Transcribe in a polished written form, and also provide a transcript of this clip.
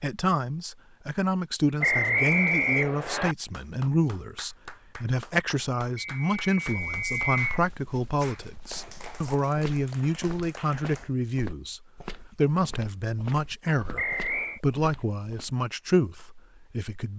At times, economic students have gained the ear of statesmen and rulers, and have exercised much influence upon practical politics. A variety of mutually contradictory views. There must have been much error, but likewise much truth, if it could